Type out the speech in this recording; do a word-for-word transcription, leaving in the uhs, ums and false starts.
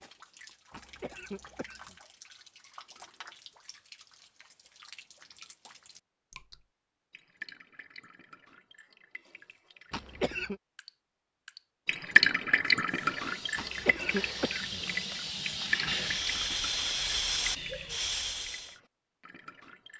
(no speech)